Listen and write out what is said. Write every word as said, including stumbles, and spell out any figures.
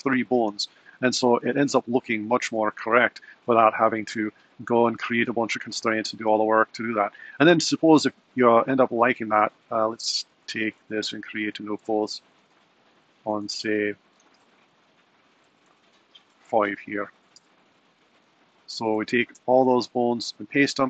three bones. And so it ends up looking much more correct without having to go and create a bunch of constraints and do all the work to do that. And then suppose if you end up liking that, uh, let's take this and create a new pose on, say, five here. So we take all those bones and paste them,